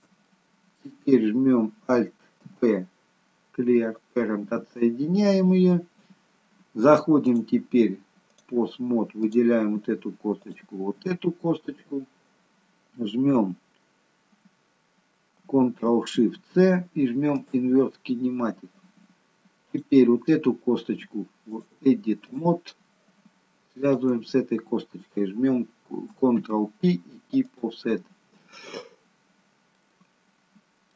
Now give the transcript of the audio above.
Теперь жмем Alt-P, Clear Parent, отсоединяем ее. Заходим теперь по Mod, выделяем вот эту косточку, жмем Ctrl-Shift-C и жмем Invert Kinematic. Теперь вот эту косточку в Edit Mod связываем с этой косточкой, жмем Ctrl-P и Keep Offset.